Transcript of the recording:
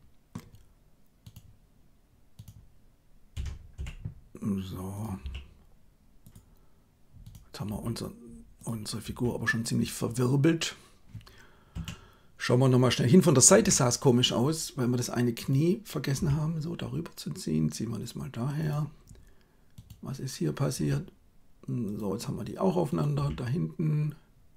So. Jetzt haben wir unsere Figur aber schon ziemlich verwirbelt. Schauen wir nochmal schnell hin. Von der Seite sah es komisch aus, weil wir das eine Knie vergessen haben, so darüber zu ziehen. Ziehen wir das mal daher. Was ist hier passiert? So, jetzt haben wir die auch aufeinander. Da hinten